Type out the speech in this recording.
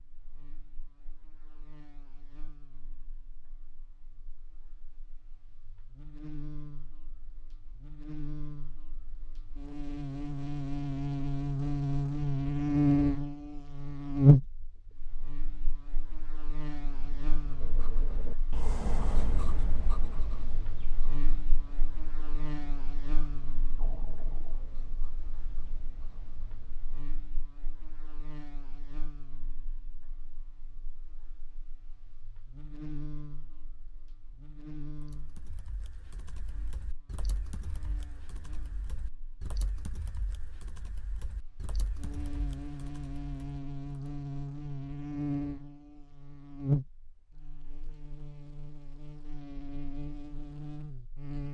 (no speech)